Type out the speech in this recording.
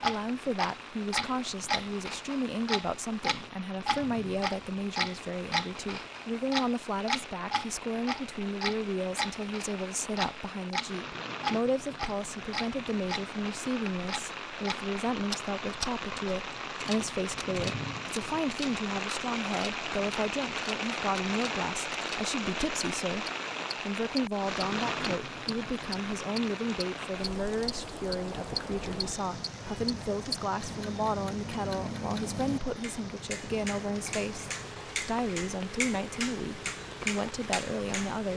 Allowing for that, he was conscious that he was extremely angry about something, and had a firm idea that the Major was very angry too. Wriggling on the flat of his back, he squirmed between the rear wheels until he was able to sit up behind the Jeep. Motives of policy prevented the Major from receiving this with the resentments that was proper to it, and his face clear. It's a fine thing to have a strong head, though if I drank what you've got in your glass, I should be tipsy, sir. When Verkenval donned that coat, he would become his own living bait for the murderous fury of the creature he sought. Puffin filled his glass from the bottle in the kettle, while his friend put his handkerchief again over his face. Diaries on 3 nights in the week, and went to bed early on the other.